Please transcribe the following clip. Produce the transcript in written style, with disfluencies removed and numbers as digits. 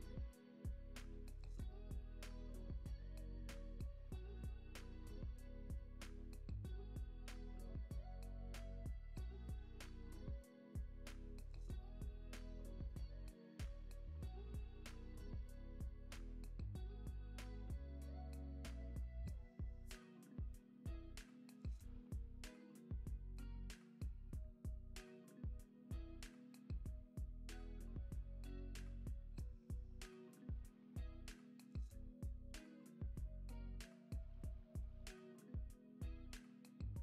(no speech)